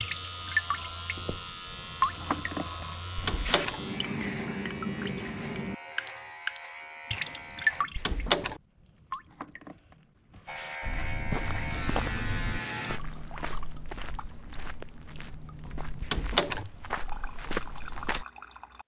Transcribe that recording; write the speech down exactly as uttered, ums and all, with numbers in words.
(no speech)